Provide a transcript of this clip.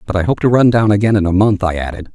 But I hope to run down again in a month, I added.